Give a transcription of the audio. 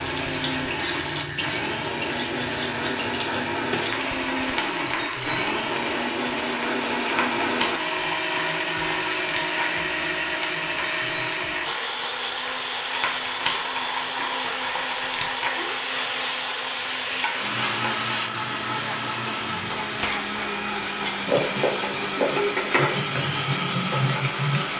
(no speech)